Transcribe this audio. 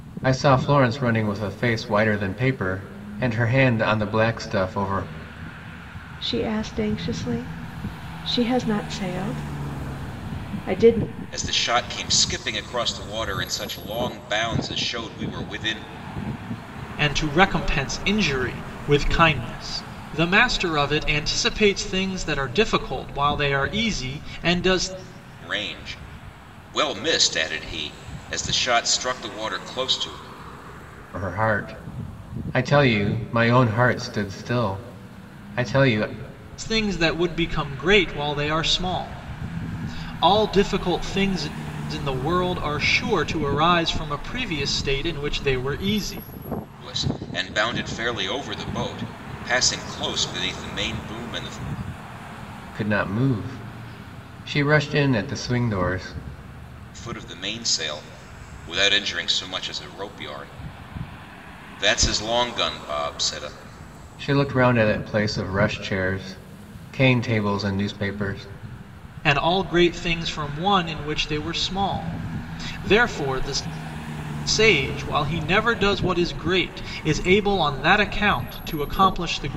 I saw Florence running with a face whiter than paper, and her hand on the black stuff over... She asked anxiously. She has not sailed? I didn't. As the shot came skipping across the water in such long bounds as showed we were within. And to recompense injury with kindness. The master of it anticipates things that are difficult while they are easy, and does... Range. Well missed, added he, as the shot struck the water close to her. For her heart. I tell you, my own heart stood still. I tell you... Things that would become great while they are small. All difficult things in the world are sure to arise from a previous state in which they were easy. And bounded fairly over the boat, passing close beneath the main boom and the... Could not move. She rushed in at the swing doors. Foot of the mainsail, without injuring so much as a rope yard. That's his long gun, Bob, said I. She looked round at a place of rush chairs, cane tables, and newspapers. And all great things from one in which they were small. Therefore the sage, while he never does what is great, is able on that account to accomplish the